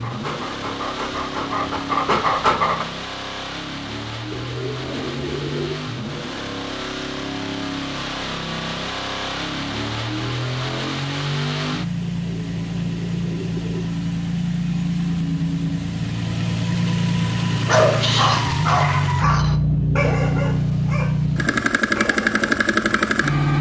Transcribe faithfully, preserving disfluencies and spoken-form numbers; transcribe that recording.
(no speech)